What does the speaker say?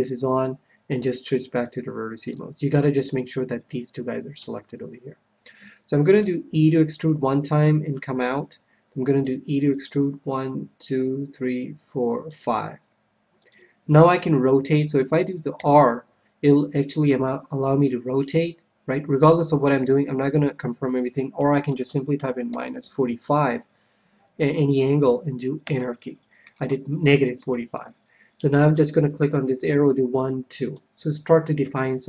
this is on and just switch back to the vertice mode. You got to just make sure that these two guys are selected over here. So I'm going to do E to extrude one time and come out. I'm going to do E to extrude 1, 2, 3, 4, 5. Now I can rotate. So if I do the R, it'll actually allow me to rotate, right? Regardless of what I'm doing, I'm not going to confirm everything, or I can just simply type in -45 at any angle and do enter key. I did -45. So now I'm just going to click on this arrow, do 1, 2. So start to define